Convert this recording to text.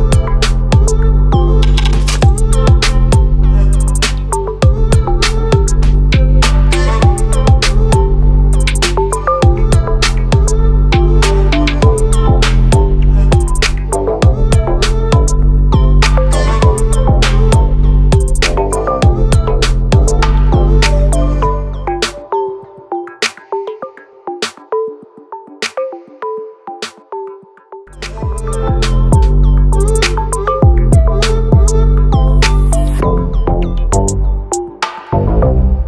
(no speech)